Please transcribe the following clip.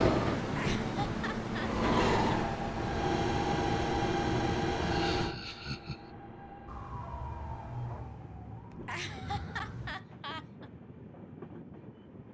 (no speech)